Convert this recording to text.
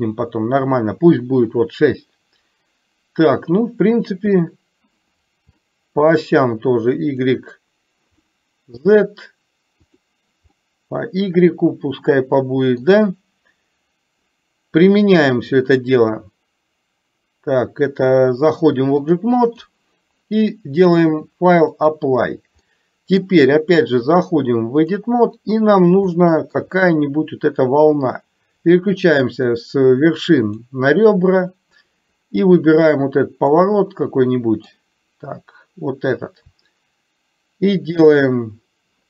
ним потом нормально. Пусть будет вот 6. Так, ну в принципе по осям тоже Y, Z. По Y пускай побудет, да? Применяем все это дело. Так, это заходим в Object Mode и делаем файл Apply. Теперь опять же заходим в Edit Mode и нам нужна какая-нибудь вот эта волна. Переключаемся с вершин на ребра и выбираем вот этот поворот какой-нибудь. Так, вот этот. И делаем